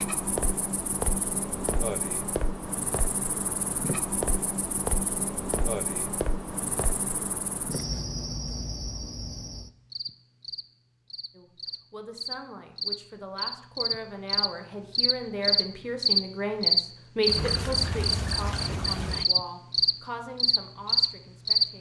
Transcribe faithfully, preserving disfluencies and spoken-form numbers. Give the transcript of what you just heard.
Buddy. Buddy. Well, the sunlight, which for the last quarter of an hour had here and there been piercing the grayness, made fitful streaks across the convent wall, causing some awestricken spectators